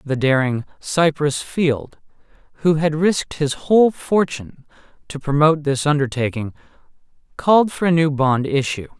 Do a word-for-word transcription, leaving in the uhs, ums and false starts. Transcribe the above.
the daring Cypress Field, who had risked his whole fortune to promote this undertaking, called for a new bond issue.